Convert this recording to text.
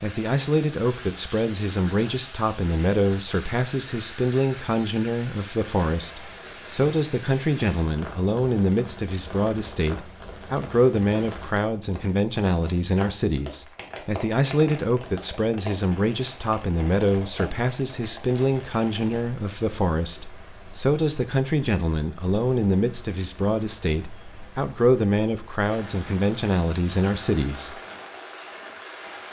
as the isolated oak that spreads his umbrageous top in the meadow surpasses his spindling congener of the forest, so does the country gentleman, alone in the midst of his broad estate, outgrow the man of crowds and conventionalities in our cities, as the isolated oak that spreads his umbrageous top in the meadow surpasses his spindling congener of the forest, so does the country gentleman, alone in the midst of his broad estate, outgrow the man of crowds and conventionalities in our cities.